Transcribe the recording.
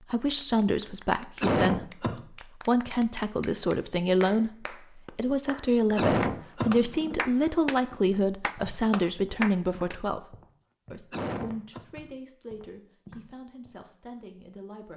"I wish Saunders was back," he said. "One can't tackle this sort of thing alone." It was after 11, and there seemed little likelihood of Saunders returning before 12, when 3 days later he found himself standing in the library